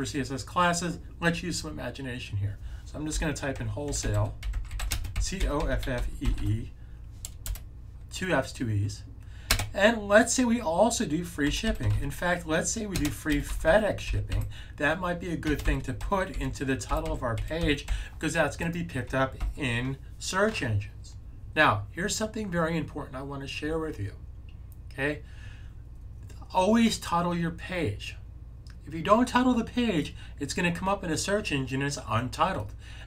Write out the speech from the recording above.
CSS classes. Let's use some imagination here. So I'm just going to type in wholesale, C-O-F-F-E-E, 2 F's, 2 E's. And let's say we also do free shipping. In fact, let's say we do free FedEx shipping. That might be a good thing to put into the title of our page because that's going to be picked up in search engines. Now, here's something very important I want to share with you. Okay? Always title your page. If you don't title the page, it's going to come up in a search engine as untitled.